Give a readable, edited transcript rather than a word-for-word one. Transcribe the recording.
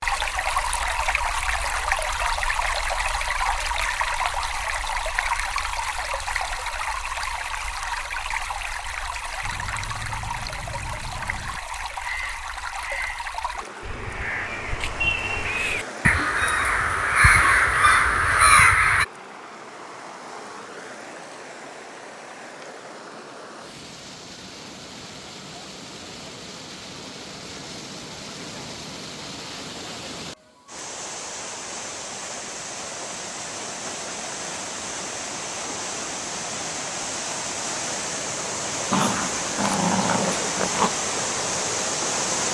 (no speech)